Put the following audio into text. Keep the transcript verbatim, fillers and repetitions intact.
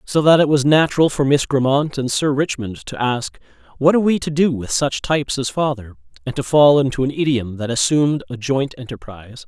so that it was natural for Miss Grammont and Sir Richmond to ask, "What are we to do with such types as father?" and to fall into an idiom that assumed a joint enterprise.